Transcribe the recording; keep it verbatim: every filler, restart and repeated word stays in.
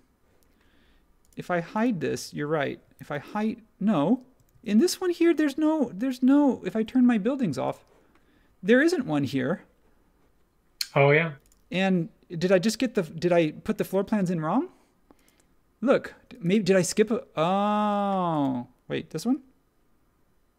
If I hide this, you're right. If I hide, no. In this one here, there's no, there's no, if I turn my buildings off, there isn't one here. Oh, yeah. And did I just get the, did I put the floor plans in wrong? Look, maybe, did I skip a, oh, wait, this one?